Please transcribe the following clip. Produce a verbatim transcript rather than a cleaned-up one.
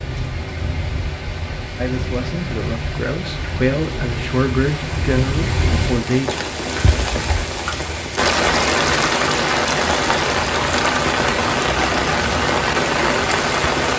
I was watching the ruffed grouse, quail and shorebird generally before days.